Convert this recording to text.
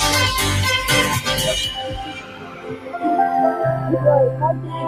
(no speech)